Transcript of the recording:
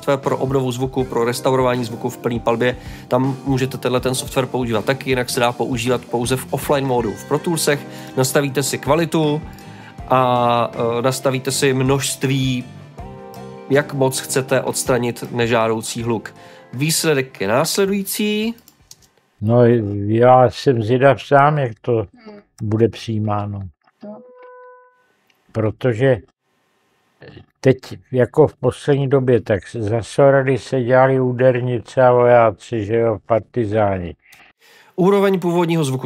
pro obnovu zvuku, pro restaurování zvuku v plné palbě. Tam můžete ten software používat taky, jinak se dá používat pouze v offline módu. V Pro Toolsech nastavíte si kvalitu a nastavíte si množství, jak moc chcete odstranit nežádoucí hluk. Výsledek je následující. No, já jsem zvědav sám, jak to bude přijímáno. Protože teď jako v poslední době, tak za Sorady se dělali údernice a vojáci, že jo, partizáni. Úroveň původního zvuku